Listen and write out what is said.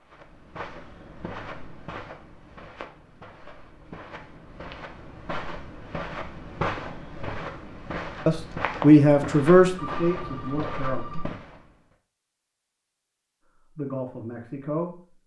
We have traversed the states of North Carolina, the Gulf of Mexico,